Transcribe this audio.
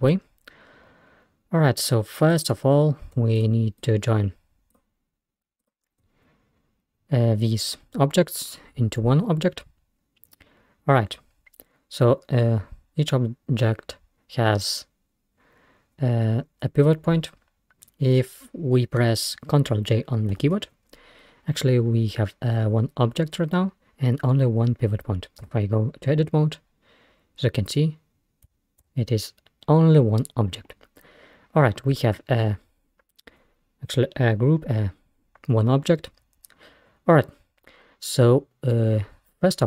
way. Alright, so first of all, we need to join these objects into one object. Alright, so each object has a pivot point. If we press Ctrl-J on the keyboard, actually we have one object right now and only one pivot point. If I go to edit mode, as you can see, it is only one object. Alright, we have actually a group, one object. Alright, so first